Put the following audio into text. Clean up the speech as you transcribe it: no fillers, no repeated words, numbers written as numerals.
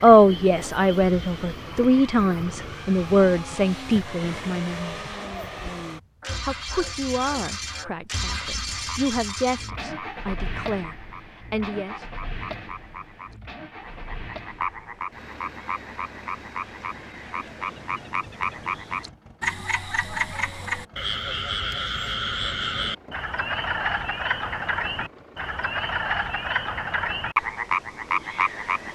Oh yes, I read it over 3 times, and the words sank deeply into my memory. How quick you are, cried Catherine. You have guessed it, I declare. And yet...